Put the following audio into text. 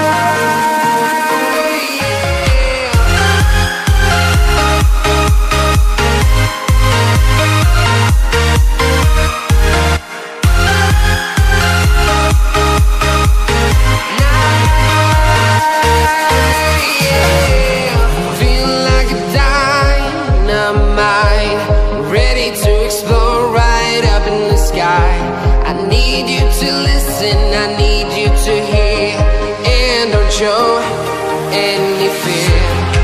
Show any fear.